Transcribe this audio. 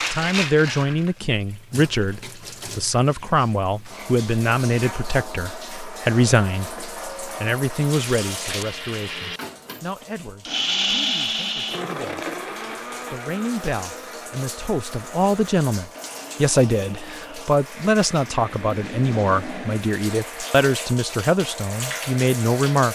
time of their joining the king, Richard, the son of Cromwell, who had been nominated protector, had resigned, and everything was ready for the restoration. Now, Edward, who do you think was here today? The reigning belle and the toast of all the gentlemen. Yes, I did. But let us not talk about it anymore, my dear Edith. Letters to Mr. Heatherstone, you made no remark.